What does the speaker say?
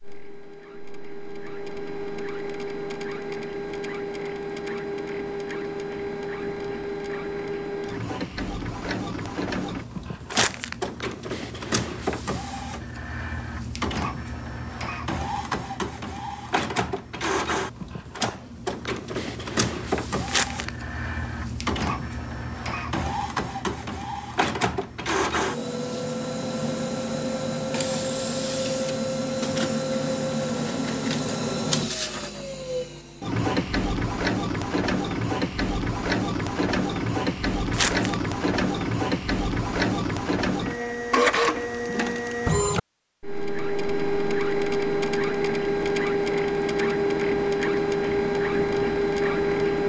(no speech)